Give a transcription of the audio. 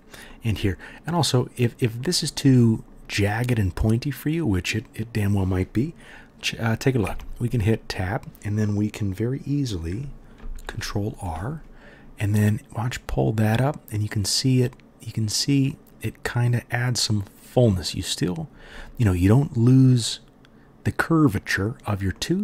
and here. And also, if this is too jagged and pointy for you, which it damn well might be, take a look. We can hit tab, and then we can very easily Control R, and then watch, pull that up, and you can see it. You can see it kind of adds some fullness. You still, you know, you don't lose the curvature of your tooth.